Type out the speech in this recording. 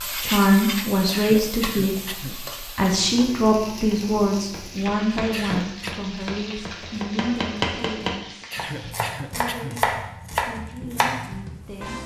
Charm was raised to teeth as she dropped these words one by one from her lips, leaving them